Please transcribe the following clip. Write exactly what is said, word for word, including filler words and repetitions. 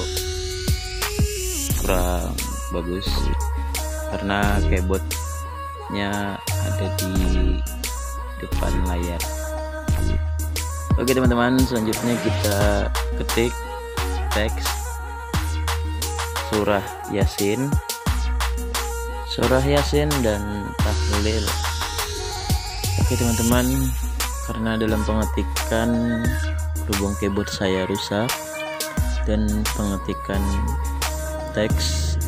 kurang bagus karena keyboardnya ada di depan layar. Oke teman-teman, selanjutnya kita ketik teks surah Yasin, surah Yasin dan tahlil. Oke teman-teman, karena dalam pengetikan berhubung keyboard saya rusak dan pengetikan teks